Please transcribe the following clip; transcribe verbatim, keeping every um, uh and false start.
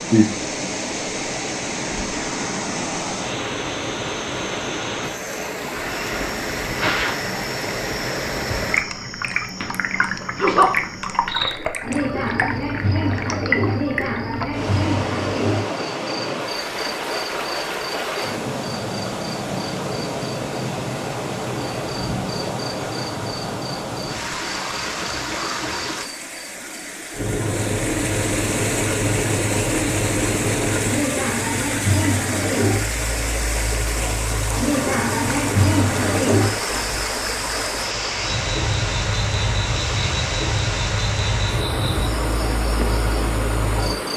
Mm.